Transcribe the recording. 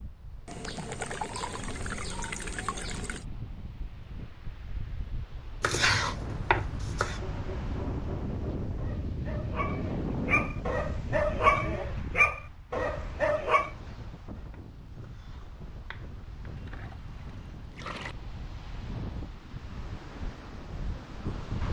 (no speech)